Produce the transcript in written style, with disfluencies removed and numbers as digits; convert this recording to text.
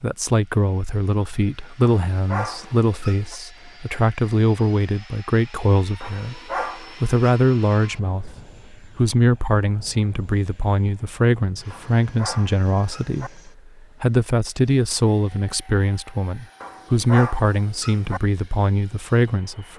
That slight girl with her little feet, little hands, little face, attractively overweighted by great coils of hair, with a rather large mouth, whose mere parting seemed to breathe upon you the fragrance of frankness and generosity, had the fastidious soul of an experienced woman, whose mere parting seemed to breathe upon you the fragrance of